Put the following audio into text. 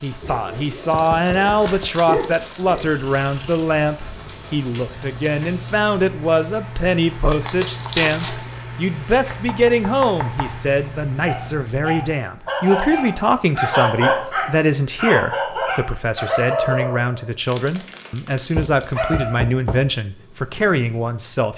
He thought he saw an albatross that fluttered round the lamp. He looked again and found it was a penny postage stamp. "You'd best be getting home," he said, "the nights are very damp." "You appear to be talking to somebody that isn't here," the professor said, turning round to the children. "As soon as I've completed my new invention for carrying oneself